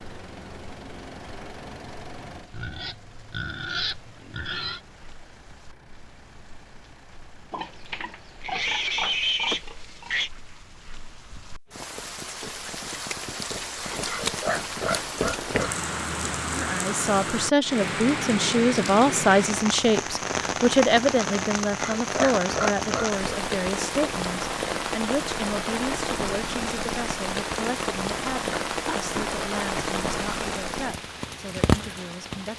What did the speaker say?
I saw a procession of boots and shoes of all sizes and shapes, which had evidently been left on the floors or at the doors of various staterooms, and which, in obedience to the lurchings of the vessel, had collected in the cabin, asleep at last and was not to their pet, till their interview was conducted.